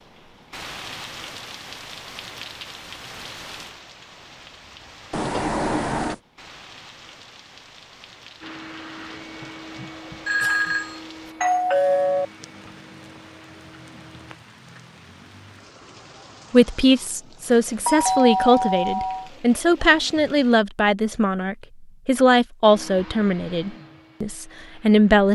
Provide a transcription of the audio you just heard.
With peace so successfully cultivated and so passionately loved by this monarch, his life also terminated and embellished